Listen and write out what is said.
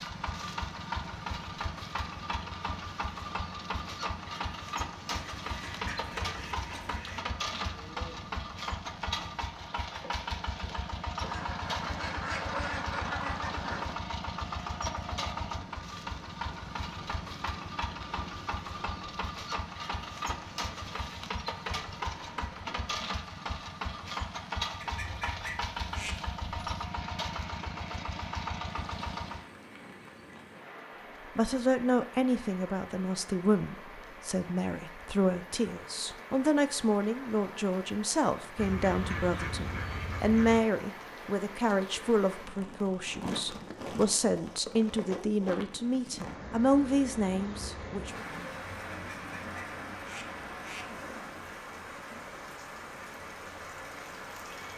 "But I don't know anything about the nasty woman," said Mary through her tears. On the next morning Lord George himself came down to Brotherton, and Mary, with a carriage full of precautions, was sent into the deanery to meet him. Among these names, which